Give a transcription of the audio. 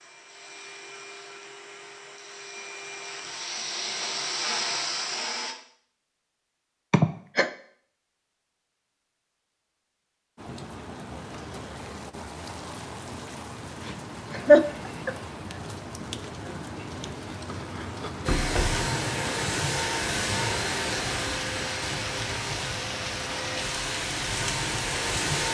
(no speech)